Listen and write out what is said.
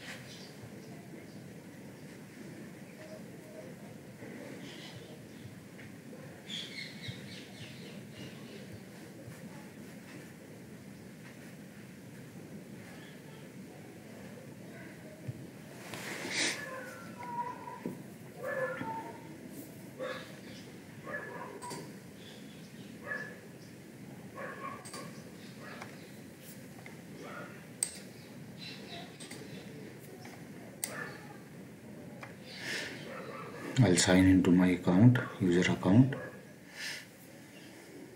I'll sign into my account, user account.